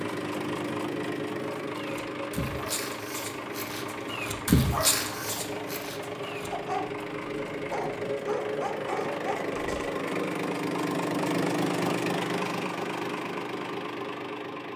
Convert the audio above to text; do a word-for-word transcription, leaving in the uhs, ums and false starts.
(no speech)